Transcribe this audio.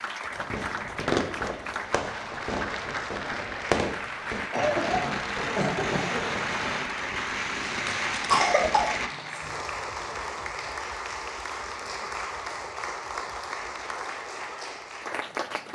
(no speech)